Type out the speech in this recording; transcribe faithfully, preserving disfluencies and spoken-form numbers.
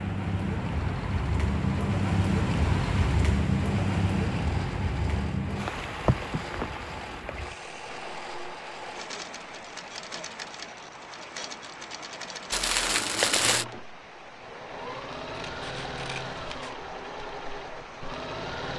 (no speech)